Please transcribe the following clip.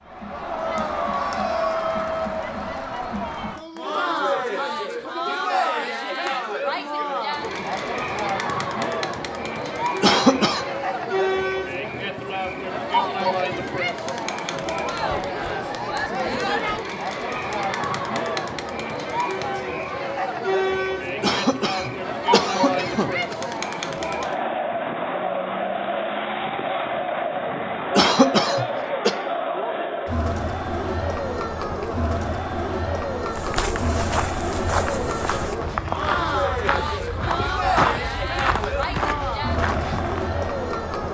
(no speech)